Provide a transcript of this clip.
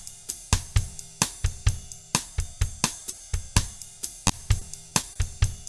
(no speech)